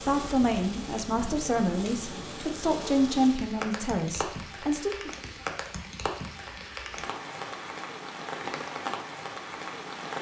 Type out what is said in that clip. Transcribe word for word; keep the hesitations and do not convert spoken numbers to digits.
South Domain, as master of ceremonies, took Salt Jane Champion on the terrace and stood